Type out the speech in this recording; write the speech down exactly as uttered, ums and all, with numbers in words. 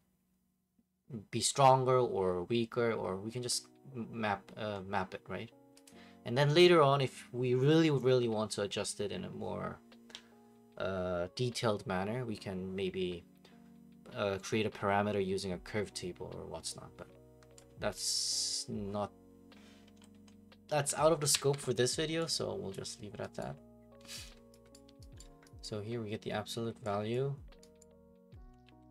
be stronger or weaker, or we can just map uh, map it, right? And then later on, if we really really want to adjust it in a more uh, detailed manner, we can maybe uh, create a parameter using a curve table or what's not. But that's not that's out of the scope for this video, so we'll just leave it at that. So here we get the absolute value.